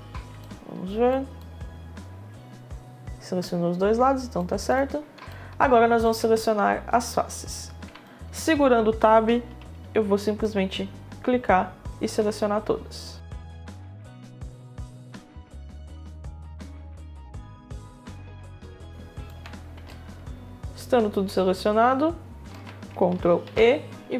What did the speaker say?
Vamos ver. Selecionou os dois lados, então tá certo. Agora nós vamos selecionar as faces. Segurando o Tab, eu vou simplesmente clicar e selecionar todas. Estando tudo selecionado, Ctrl E e